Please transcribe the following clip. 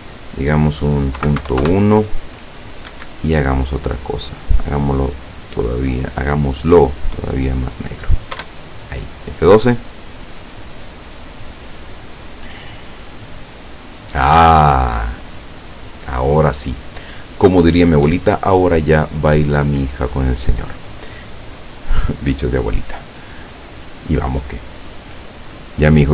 digamos un punto 1 y hagamos otra cosa, hagámoslo todavía más negro. Ahí, F12. Ahora sí, como diría mi abuelita, ahora ya baila mi hija con el Señor. Dichos de abuelita. Y vamos que ya mi hijo